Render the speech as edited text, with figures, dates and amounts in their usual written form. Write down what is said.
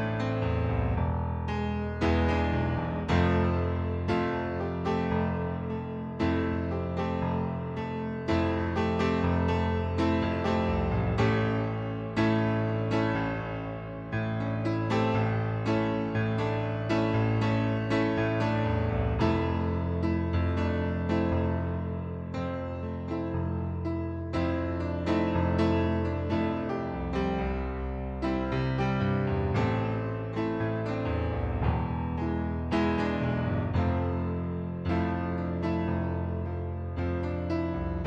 (no speech)